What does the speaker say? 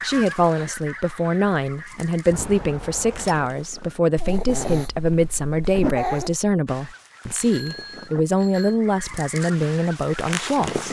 She had fallen asleep before 9 and had been sleeping for 6 hours before the faintest hint of a midsummer daybreak was discernible. See, it was only a little less pleasant than being in a boat on the Schloss.